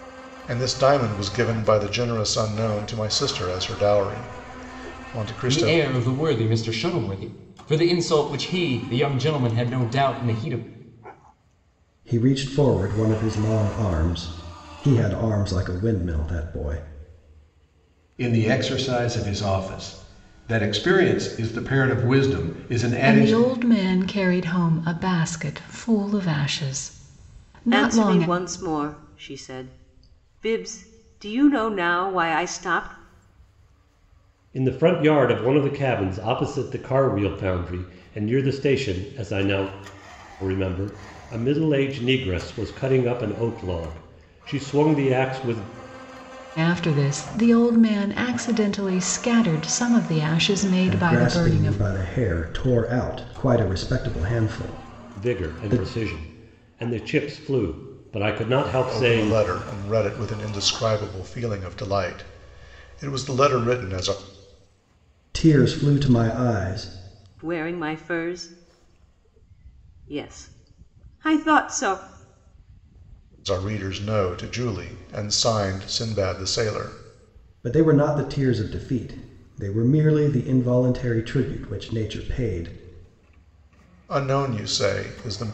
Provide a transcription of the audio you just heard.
And this diamond was given by the generous unknown to my sister as her dowry. Monte Cristo. The heir of the worthy Mr. Shuttleworthy, for the insult which he, the young gentleman, had no doubt in the heat of... He reached forward one of his long arms. He had arms like a windmill, that boy. In the exercise of his office, that experience is the parent of wisdom, is an adage... And the old man carried home a basket full of ashes. Answer me once more, she said. Bibbs, do you know now why I stopped? In the front yard of one of the cabins opposite the car wheel foundry and near the station, as I now remember, a middle-aged negress was cutting up an oak log. She swung the axe with... After this, the old man accidentally scattered some of the ashes made by the burning of... by the hair, tore out quite a respectable handful. Vigor and precision, and the chips flew, but I could not help saying... the letter and read it with an indescribable feeling of delight. It was the letter written as a... Tears flew to my eyes. Wearing my furs? Yes. I thought so. As our readers know, to Julie, and signed Sinbad the Sailor. But they were not the tears of defeat. They were merely the involuntary tribute which nature paid. Unknown, you say, is the